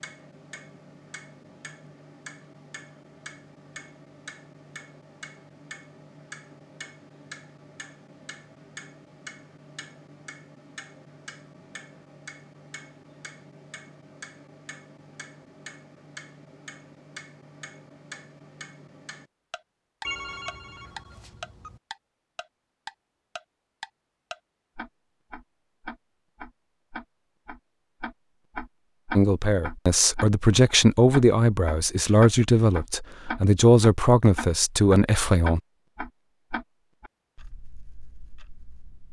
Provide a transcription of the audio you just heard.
Single pair, or the projection over the eyebrows, is largely developed, and the jaws are prognathous to an effrayant.